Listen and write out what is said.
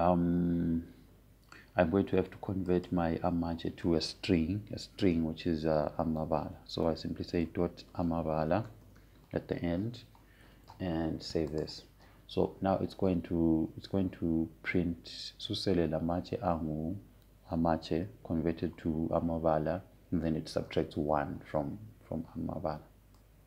I'm going to have to convert my amache to a string which is amavala. So I simply say dot amavala at the end and save this. So now it's going to print susele lamache angu amache converted to amavala, and then it subtracts 1 from amavala.